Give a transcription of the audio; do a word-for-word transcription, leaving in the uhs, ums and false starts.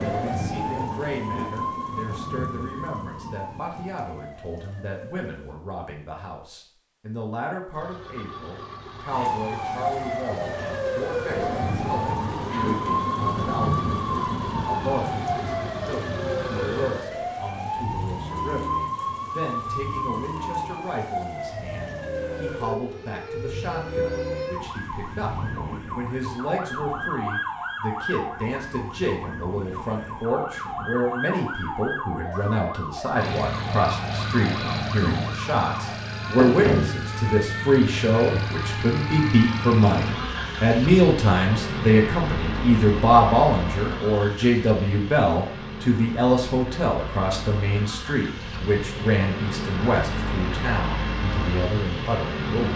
We see in gray matter there stirred the remembrance that Battiato had told him that women were robbing the house. In the latter part of April, cowboy Charlie Warren and four veterans helped him view a game on an altitude above his distant village of Tularosa on Tularosa River. Then, taking a Winchester rifle in his hand, he hobbled back to the shotgun, which he picked up. When his legs were free, the kid danced a jig on the little front porch, where many people who had run out to the sidewalk across the street on hearing the shots were witnesses to this free show, which couldn't be beat for money. At meal times, they accompanied either Bob Ollinger or J W Bell to the Ellis Hotel across the main street, which ran east and west through town into the utter and utter wilderness.